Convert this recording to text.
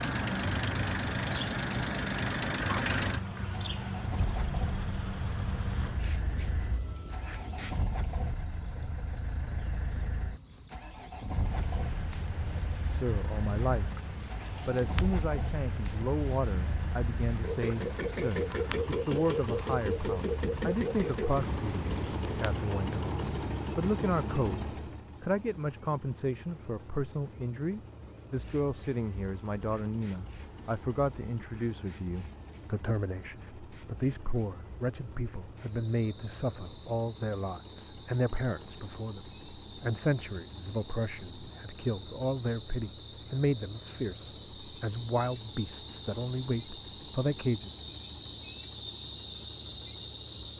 All my life, but as soon as I sank into low water, I began to say, "Sir, it's the work of a higher power." I did think of prosecuting you, Captain went on, but look in our code. Could I get much compensation for a personal injury? This girl sitting here is my daughter Nina. I forgot to introduce her to you. Determination. But these poor, wretched people have been made to suffer all their lives, and their parents before them, and centuries of oppression killed all their pity and made them as fierce as wild beasts that only wait for their cages.